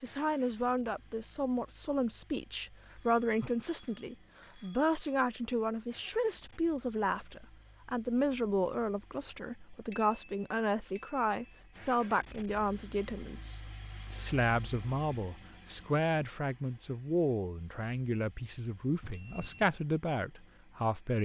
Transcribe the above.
His Highness wound up this somewhat solemn speech rather inconsistently, bursting out into one of his shrillest peals of laughter, and the miserable Earl of Gloucester, with a gasping, unearthly cry, fell back in the arms of the attendants. Slabs of marble, squared fragments of wall, and triangular pieces of roofing are scattered about, half buried